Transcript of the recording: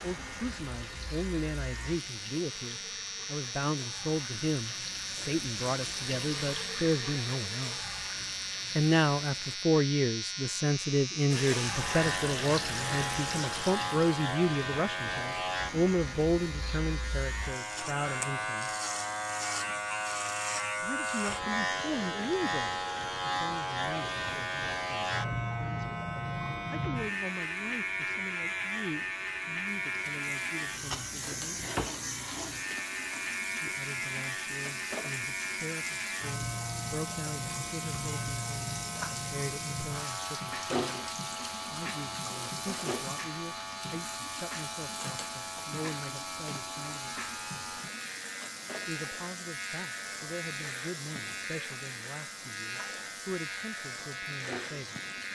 Old Kuzma's only man I had anything to do with here. I was bound and sold to him. Satan brought us together, but there has been no one else. And now, after 4 years, the sensitive, injured, and pathetic little orphan had become a plump, rosy beauty of the Russian type, a woman of bold and determined character, proud and influence. Why did you not come before you anger? I've been waiting all my life for someone like you. I knew that someone like you would come and visit me. She uttered the last word in a hysterical scream, broke down and split her face in half, buried it in the pillow and shook his face. I grew tired. Since you brought me here, I used to shut myself up so no one might have sight of me. It was a positive fact, for there had been a good many, especially during the last few years, who had attempted to obtain my favor.